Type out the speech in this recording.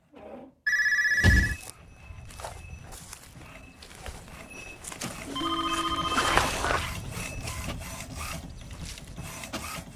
(no speech)